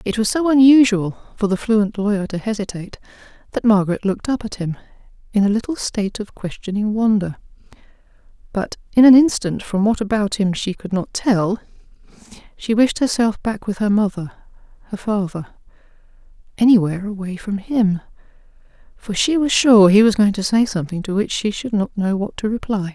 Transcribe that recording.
It was so unusual for the fluent lawyer to hesitate that Margaret looked up at him in a little state of questioning wonder. But in an instant, from what about him she could not tell, she wished herself back with her mother, her father, anywhere away from him, for she was sure he was going to say something to which she should not know what to reply.